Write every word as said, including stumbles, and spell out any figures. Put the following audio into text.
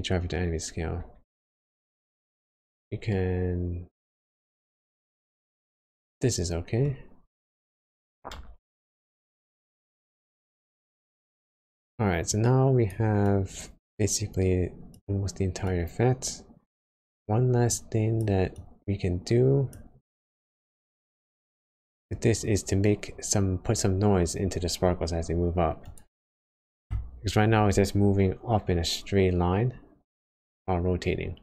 traffic to enemy scale. You can. This is okay. Alright, so now we have basically almost the entire effect. One last thing that we can do with this is to make some put some noise into the sparkles as they move up. Because right now it's just moving up in a straight line while rotating.